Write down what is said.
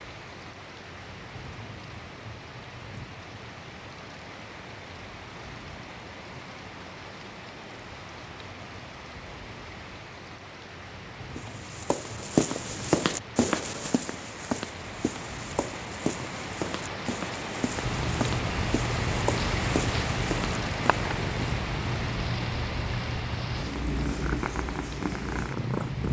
(no speech)